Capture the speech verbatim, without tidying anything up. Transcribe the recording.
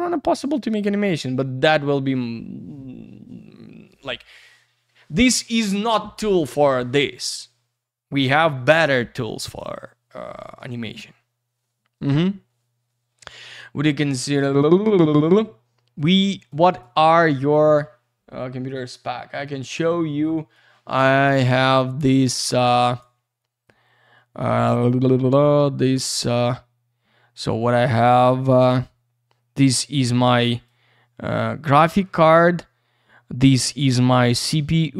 not possible to make animation, but that will be like, this is not tool for this. We have better tools for uh, animation. Mm-hmm. Would you consider we? What are your uh, computer spec? I can show you. I have this. Uh, uh, this. Uh, so what I have. Uh, this is my uh, graphic card. This is my C P